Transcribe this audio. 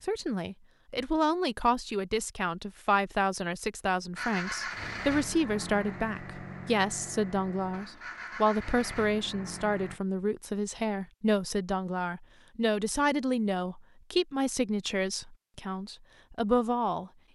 Certainly. It will only cost you a discount of 5,000 or 6,000 francs. The receiver started back. Yes, said Danglars, while the perspiration started from the roots of his hair. No, said Danglars. No, decidedly no. Keep my signatures, Count. Above all,